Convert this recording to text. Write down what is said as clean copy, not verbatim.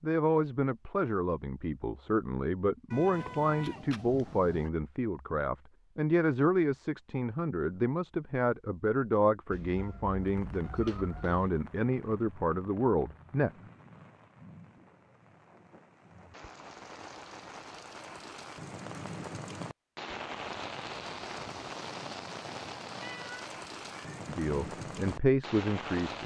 They have always been a pleasure-loving people, certainly, but more inclined to bullfighting than fieldcraft. And yet as early as 1600, they must have had a better dog for game finding than could have been found in any other part of the world, Net. And pace was increased